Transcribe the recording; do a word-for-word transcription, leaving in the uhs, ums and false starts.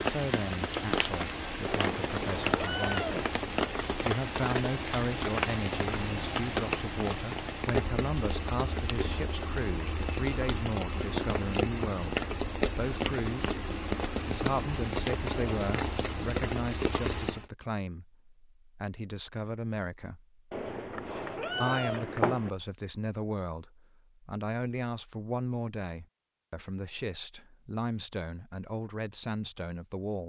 So then, Axel, replied the Professor ironically, you have found no courage or energy in these few drops of water? When Columbus asked of his ship's crew three days more to discover a new world, those crews, disheartened and sick as they were, recognized the justice of the claim, and he discovered America. I am the Columbus of this nether world, and I only ask for one more day. From the schist, limestone, and old red sandstone of the wall